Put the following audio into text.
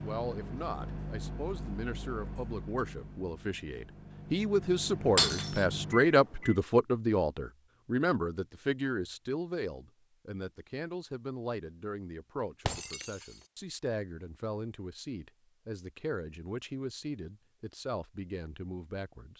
Well, if not, I suppose the minister of public worship will officiate. He with his supporters pass straight up to the foot of the altar. Remember that the figure is still veiled and that the candles have been lighted during the approach of the procession. He staggered and fell into a seat as the carriage in which he was seated itself began to move backwards.